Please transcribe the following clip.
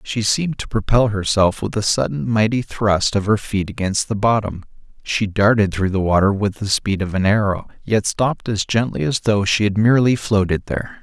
She seemed to propel herself with a sudden mighty thrust of her feet against the bottom. She darted through the water with the speed of an arrow, yet stopped as gently as though she had merely floated there.